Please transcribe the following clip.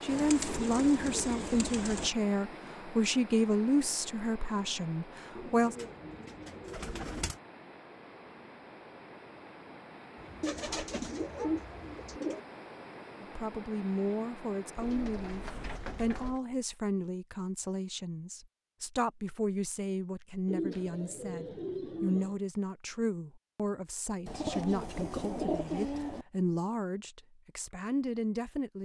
She then flung herself into her chair, where she gave a loose to her passion, whilst probably more for its own relief than all his friendly consolations. Stop before you say what can never be unsaid. You know it is not true. Power of sight should not be cultivated, enlarged, expanded indefinitely.